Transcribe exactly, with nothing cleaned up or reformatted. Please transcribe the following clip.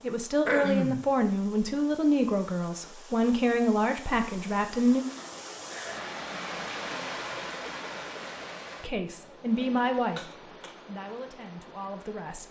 It was still early in the forenoon when two little Negro girls, one carrying a large package wrapped in a new case, and be my wife, and I will attend to all of the rest.